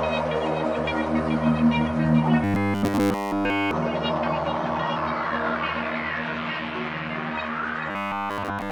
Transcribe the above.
(no speech)